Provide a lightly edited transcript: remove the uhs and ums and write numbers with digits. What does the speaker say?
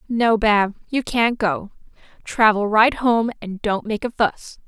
No, Bev, you can't go. Travel right home and don't make a fuss.